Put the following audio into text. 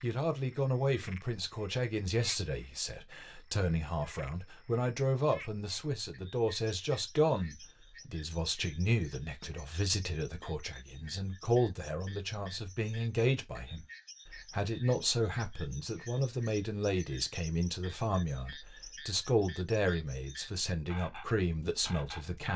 "You'd hardly gone away from Prince Korchagin's yesterday," he said, turning half round, "when I drove up and the Swiss at the door says, 'Just gone.'" The izvozchik knew that Nekhludoff visited at the Korchagins and called there on the chance of being engaged by him. Had it not so happened that one of the maiden ladies came into the farmyard to scold the dairymaids for sending up cream that smelt of the cow.